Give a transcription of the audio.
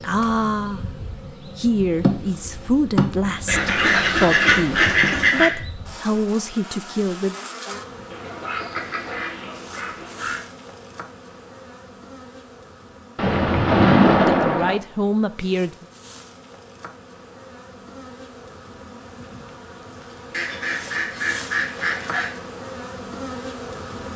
Ah, here is food at last, thought he. But how was he to kill the... The ride home appeared.